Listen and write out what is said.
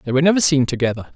They were never seen together.